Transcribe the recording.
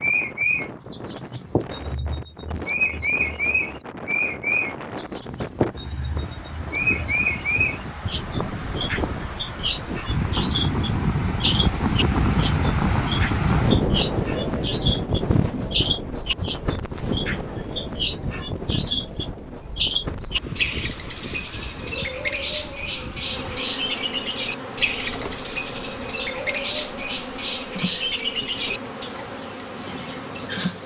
(no speech)